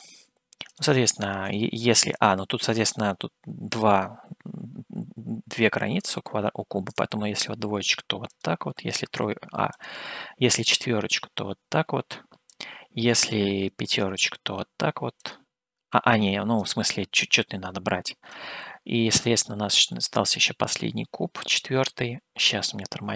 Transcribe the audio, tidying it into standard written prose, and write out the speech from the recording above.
Соответственно, если тут, соответственно, тут две границы у куба, поэтому если вот двоечка, то вот так вот, если если четверочка, то вот так вот, если пятерочка, то вот так вот, в смысле, чуть-чуть не надо брать. И, соответственно, у нас остался еще последний куб, четвертый. Сейчас у меня тормозит.